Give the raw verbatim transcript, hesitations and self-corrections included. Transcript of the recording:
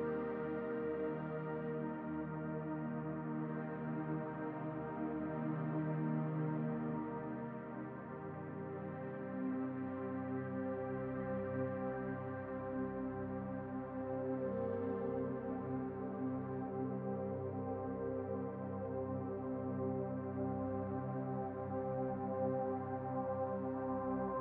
(no speech)